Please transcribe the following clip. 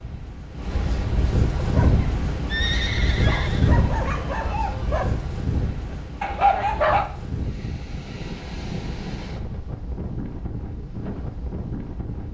(no speech)